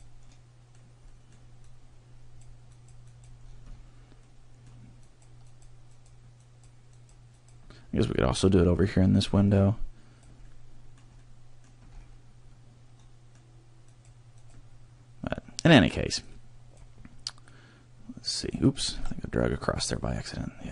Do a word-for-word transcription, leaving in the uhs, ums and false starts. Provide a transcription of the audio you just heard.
I guess we could also do it over here in this window. But in any case, let's see. Oops, I think I drug across there by accident. Yeah.